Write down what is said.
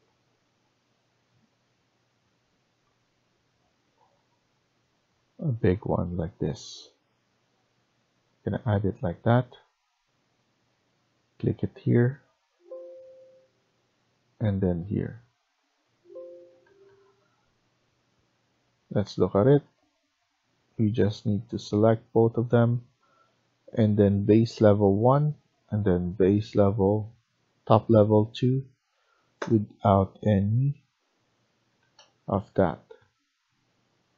a big one like this. Gonna add it like that. Click it here and then here. Let's look at it. We just need to select both of them and then base level 1 and then base level top level 2 without any of that.